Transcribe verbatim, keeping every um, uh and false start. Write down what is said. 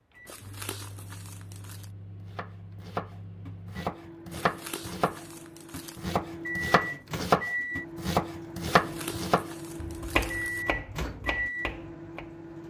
(no speech)